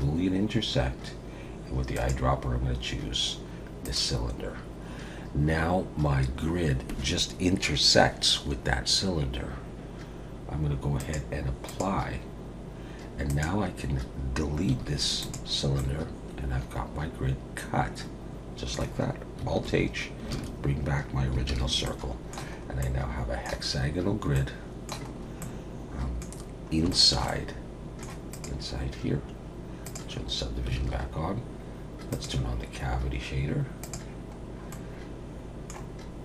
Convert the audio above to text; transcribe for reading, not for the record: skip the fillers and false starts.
Boolean intersect, and with the eyedropper I'm going to choose this cylinder. Now my grid just intersects with that cylinder. I'm going to go ahead and apply, and now I can delete this cylinder, and I've got my grid cut, just like that. Alt-H, bring back my original circle, and I now have a hexagonal grid inside here. Turn the subdivision back on. Let's turn on the cavity shader.